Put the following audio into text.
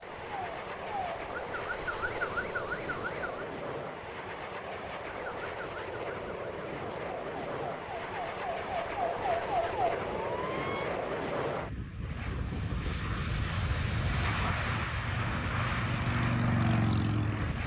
(no speech)